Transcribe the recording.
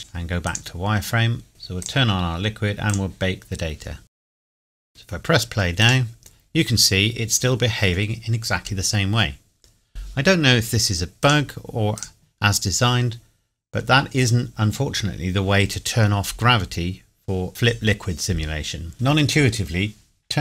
and go back to wireframe. So we'll turn on our liquid and we'll bake the data. So if I press play now, you can see it's still behaving in exactly the same way. I don't know if this is a bug or as designed, but that isn't unfortunately the way to turn off gravity for flip liquid simulation. Non-intuitively,